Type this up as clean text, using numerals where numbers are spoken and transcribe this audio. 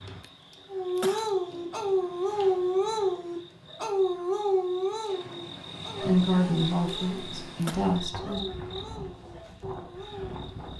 And a garden of all fruits and dust.